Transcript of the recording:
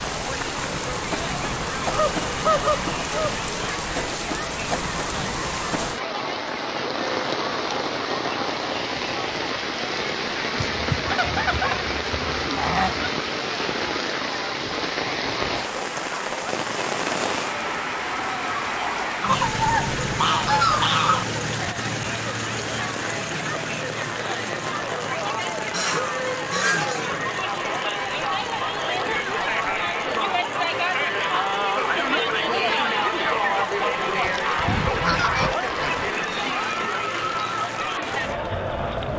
(no speech)